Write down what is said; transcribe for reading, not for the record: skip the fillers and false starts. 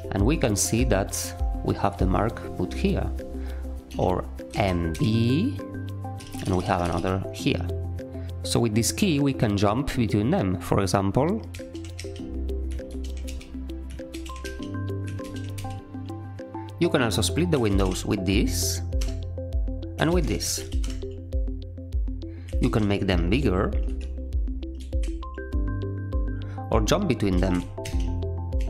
And we can see that we have the mark put here, or MB, and we have another here. So with this key we can jump between them. For example, you can also split the windows with this and with this. You can make them bigger or jump between them.